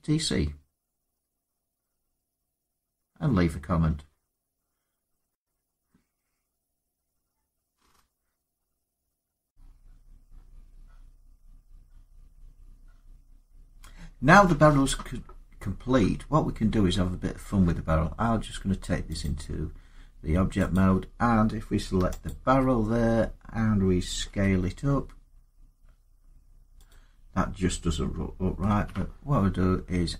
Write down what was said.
TC and leave a comment. Now the barrel's complete, what we can do is have a bit of fun with the barrel. I'm just going to take this into the object mode, and if we select the barrel there and we scale it up, that just doesn't look right, but what we'll do is